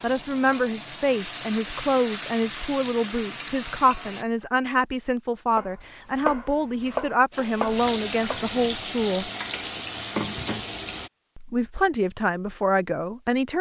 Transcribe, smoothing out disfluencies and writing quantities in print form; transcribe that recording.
Let us remember his face and his clothes and his poor little boots, his coffin and his unhappy sinful father, and how boldly he stood up for him alone against the whole school. We've plenty of time before I go, and he turned